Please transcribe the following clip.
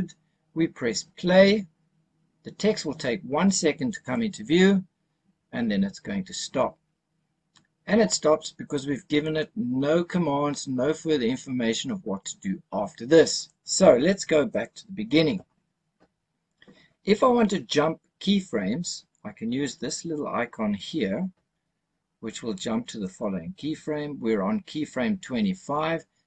we press play. The text will take 1 second to come into view, and then it's going to stop. And it stops because we've given it no commands, no further information of what to do after this. So let's go back to the beginning. If I want to jump keyframes, I can use this little icon here, which will jump to the following keyframe. We're on keyframe 25.